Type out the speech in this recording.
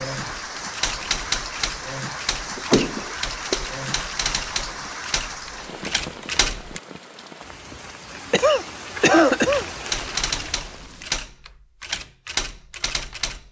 (no speech)